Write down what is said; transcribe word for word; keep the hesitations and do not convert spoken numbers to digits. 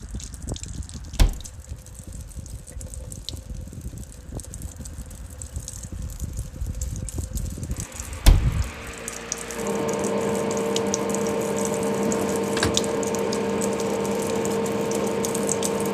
(no speech)